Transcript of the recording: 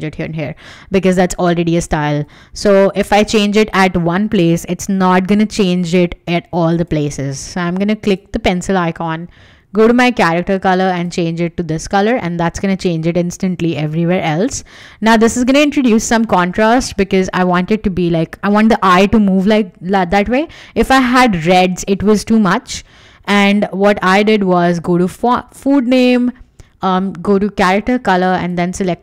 it here and here, because that's already a style. So if I change it at one place, it's not going to change it at all the places. So I'm going to click the pencil icon, go to my character color and change it to this color, and that's going to change it instantly everywhere else. Now this is going to introduce some contrast because I want it to be like, I want the eye to move like that way. If I had reds, it was too much. And what I did was go to food name, go to character color and then select